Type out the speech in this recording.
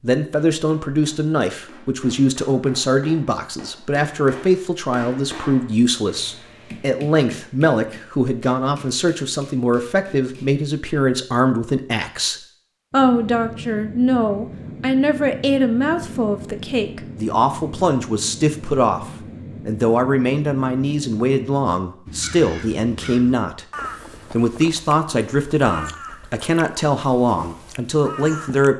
Then Featherstone produced a knife, which was used to open sardine boxes, but after a faithful trial, this proved useless. At length, Melek, who had gone off in search of something more effective, made his appearance armed with an axe. "Oh, Doctor, no. I never ate a mouthful of the cake." The awful plunge was stiff put off, and though I remained on my knees and waited long, still the end came not. And with these thoughts I drifted on. I cannot tell how long, until at length there